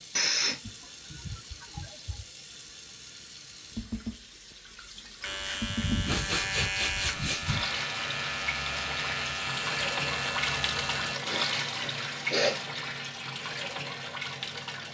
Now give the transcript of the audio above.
(no speech)